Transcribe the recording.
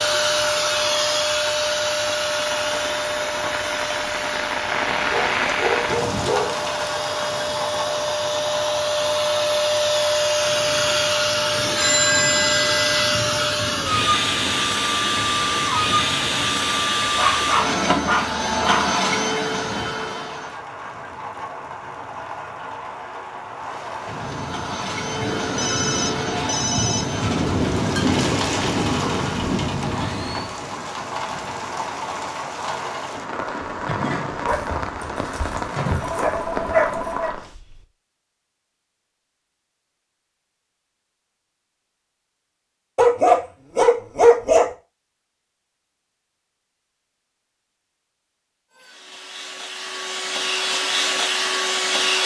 (no speech)